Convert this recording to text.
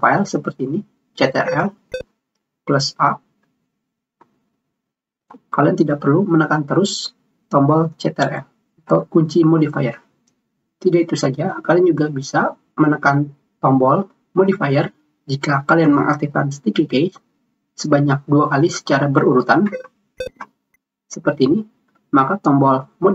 file seperti ini, ctrl plus A. Kalian tidak perlu menekan terus tombol ctrl atau kunci modifier. Tidak itu saja, kalian juga bisa menekan tombol modifier jika kalian mengaktifkan sticky case sebanyak 2 kali secara berurutan seperti ini, maka tombol